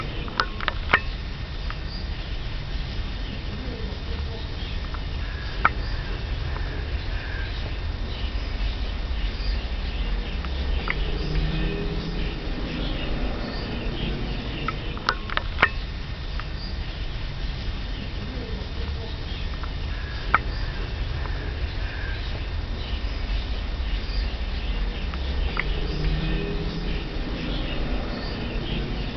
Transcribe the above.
(no speech)